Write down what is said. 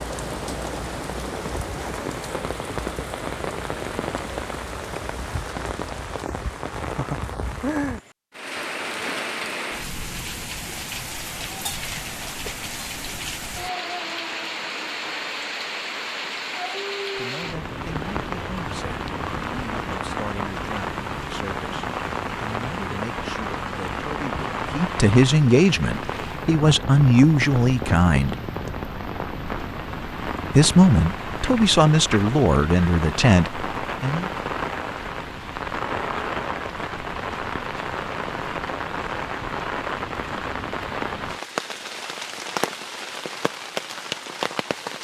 To his engagement, he was unusually kind. This moment, Toby saw Mr. Lord enter the tent, and